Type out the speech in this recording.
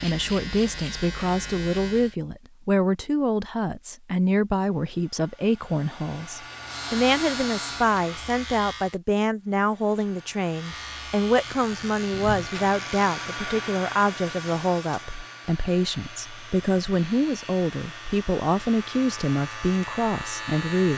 In a short distance we crossed a little rivulet, where were 2 old huts, and near by were heaps of acorn hulls. The man had been a spy sent out by the band now holding the train, and Whitcomb's money was without doubt the particular object of the hold-up. And patience, because when he was older people often accused him of being cross and rude.